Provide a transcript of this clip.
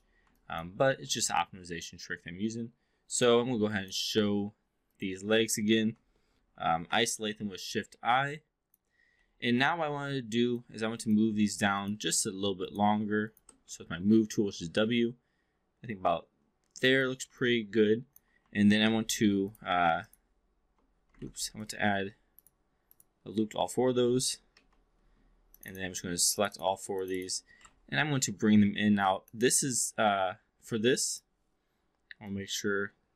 but it's just an optimization trick that I'm using. So I'm going to go ahead and show these legs again. Isolate them with Shift-I. And now what I wanted to do is I want to move these down just a little bit longer. So with my move tool, which is W, I think about there looks pretty good. And then I want to, I want to add a loop to all 4 of those. And then I'm just going to select all 4 of these. And I'm going to bring them in. Now, this is, for this, I'll make sure